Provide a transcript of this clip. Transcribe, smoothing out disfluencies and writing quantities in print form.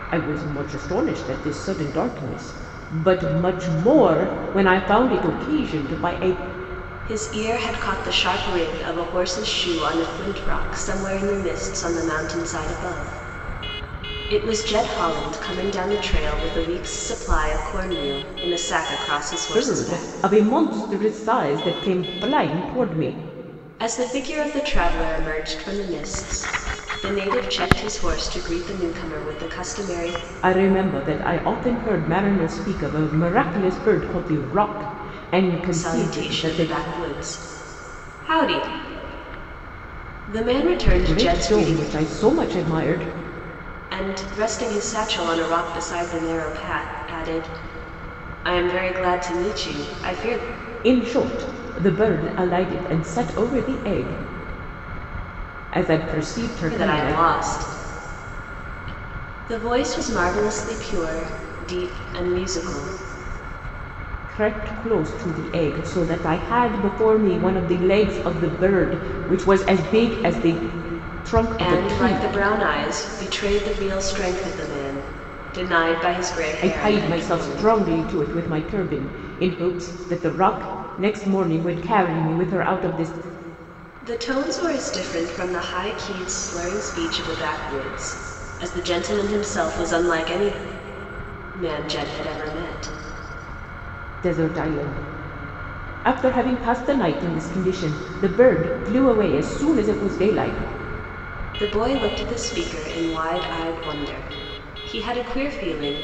I was much astonished at this sudden darkness, but much more when I found it occasioned by a... His ear had caught the sharp ring of a horse's shoe on the flint rock somewhere in the mists on the mountainside above. It was Jed Holland coming down the trail with a week's supply of cornmeal in a sack across his horse's back. Of a monstrous size that came flying toward me. As the figure of the traveler emerged from the mists, the native checked his horse to greet the newcomer with the customary... I remember that I often heard mariners speak of a miraculous bird called the roc, and salutation in the backwoods. Howdy. The man returned to Jed's greeting, which I so much admired, and resting his satchel on a rock beside the narrow path, added, I am very glad to meet you. I fear... In short, the bird alighted and sat over the egg. As I perceived her that I am lost. The voice was marvelously pure, deep, and musical. Crept close to the egg so that I had before me one of the legs of the bird, which was as big as the trunk of a tree. And, like the brown eyes, betrayed the real strength of the man, denied by his gray hair. I tied myself strongly to it with my turban, in hopes that the roc next morning would carry me with her out of this... The tones were as different from the high-keyed, slurring speech of the backwoods, as the gentleman himself was unlike any man Jed had ever met. Desert Island. After having passed the night in this condition, the bird flew away as soon as it was daylight. The boy looked at the speaker in wide-eyed wonder. He had a queer feeling